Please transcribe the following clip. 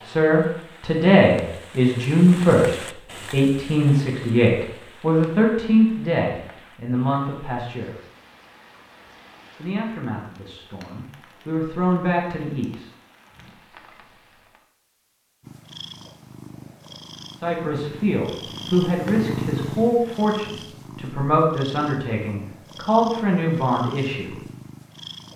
Sir, today is June 1st, 1868, or the 13th day in the month of Pasteur. In the aftermath of this storm, we were thrown back to the east. Cypress Field, who had risked his whole fortune to promote this undertaking, called for a new bond issue.